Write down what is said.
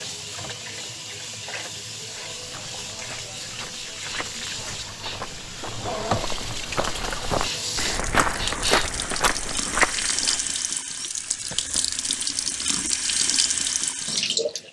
(no speech)